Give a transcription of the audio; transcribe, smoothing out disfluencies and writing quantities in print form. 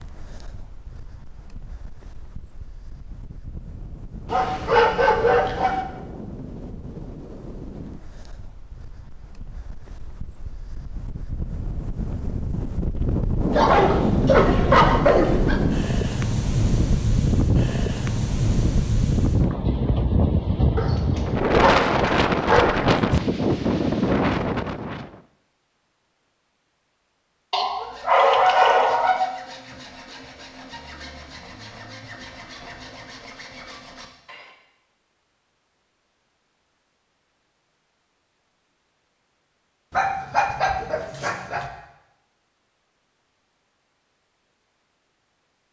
(no speech)